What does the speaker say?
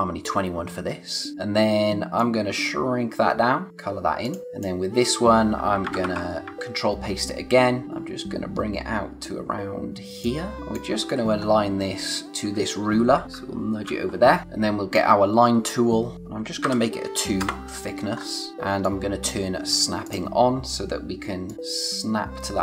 Harmony 21 for this. And then I'm going to shrink that down, color that in. And then with this one, I'm going to control paste it again. I'm just going to bring it out to around here. We're just going to align this to this ruler. So we'll nudge it over there. And then we'll get our line tool. I'm just going to make it a 2 thickness. And I'm going to turn snapping on so that we can snap to that